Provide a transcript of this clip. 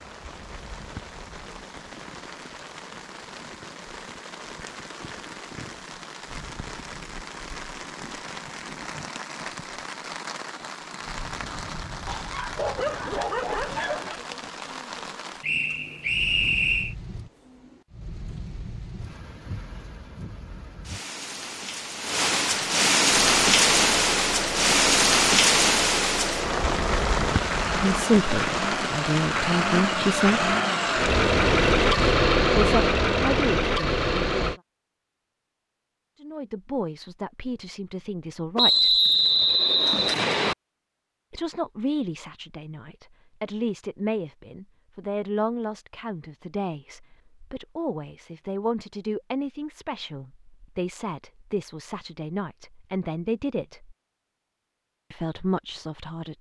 Super. I don't take she said. What's up? I do. What annoyed the boys was that Peter seemed to think this all right. It was not really Saturday night. At least it may have been, for they had long lost count of the days. But always, if they wanted to do anything special, they said this was Saturday night, and then they did it. I felt much soft-hearted